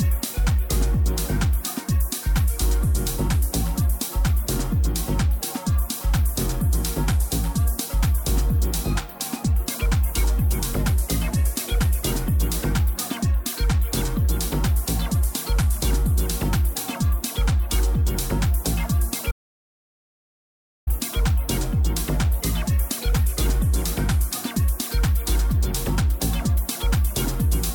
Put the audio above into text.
(no speech)